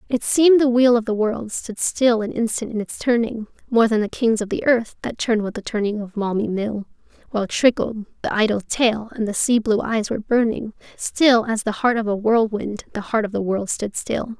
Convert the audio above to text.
It seemed the wheel of the world stood still an instant in its turning, more than the kings of the earth that turned with the turning of Malmy Mill, while trickled the idle tale, and the sea-blue eyes were burning. Still as the heart of a whirlwind, the heart of the world stood still.